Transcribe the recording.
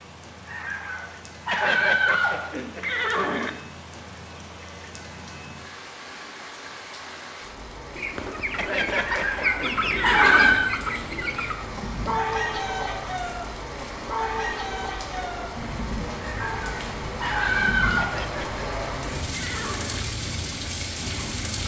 (no speech)